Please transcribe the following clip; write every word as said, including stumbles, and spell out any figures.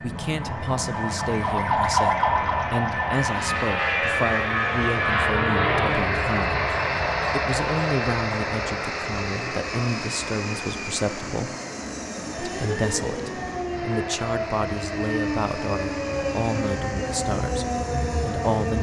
"We can't possibly stay here," I said, and as I spoke, the fire reopened for a moment upon the ground. It was only round the edge of the cloud that any disturbance was perceptible, and desolate, and the charred bodies lay about on it all night under the stars, and all the